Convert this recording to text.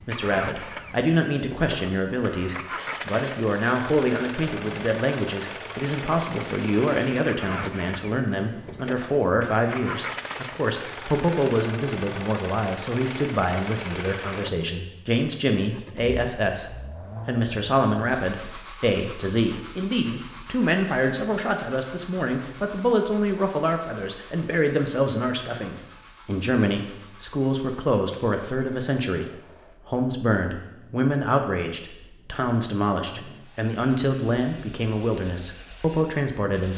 Mr. Rapid, I do not mean to question your abilities, but if you are now wholly unacquainted with the dead languages it is impossible for you or any other talented man to learn them under 4 or 5 years." Of course Popopo was invisible to mortal eyes, so he stood by and listened to their conversation. James Jimmy, A.S.S., and Mr. Solomon Rapid, A to Z. "Indeed, 2 men fired several shots at us this morning, but the bullets only ruffled our feathers and buried themselves in our stuffing." In Germany schools were closed for 1/3 of a century, homes burned, women outraged, towns demolished, and the untilled land became a wilderness. Popo transported himself